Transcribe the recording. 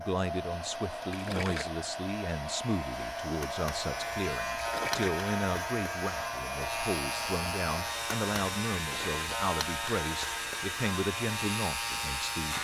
glided on swiftly, noiselessly, and smoothly towards our such clearing, till in a great rattling of poles thrown down, and the loud murmurs of Allah be praised, it came with a gentle knock against the